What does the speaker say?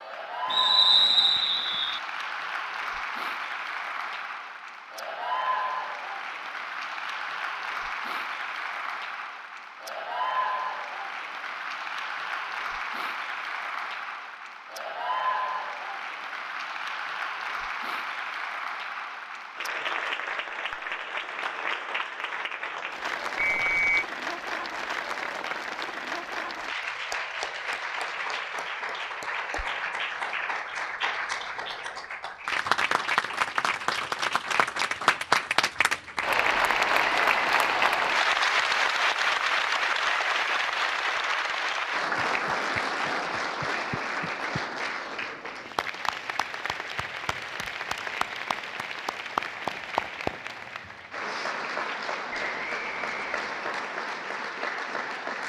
(no speech)